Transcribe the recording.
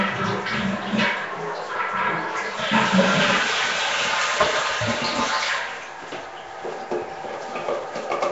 (no speech)